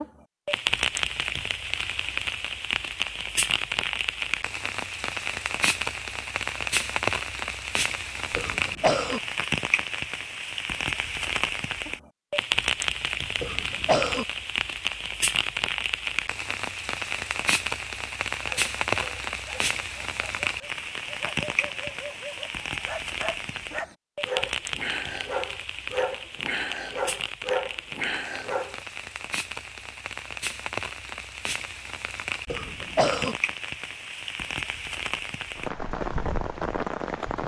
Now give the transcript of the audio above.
(no speech)